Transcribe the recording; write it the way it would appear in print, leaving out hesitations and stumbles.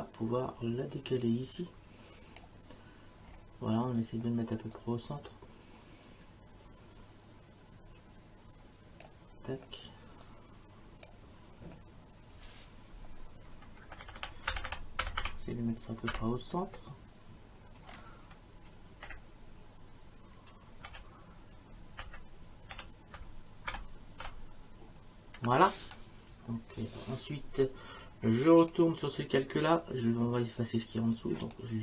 pouvoir la décaler ici. Voilà, on essaie de le mettre à peu près au centre. Tac. Essayer de mettre ça à peu près au centre. Voilà. Donc ensuite je retourne sur ce calque là, on va effacer ce qui est en dessous, donc je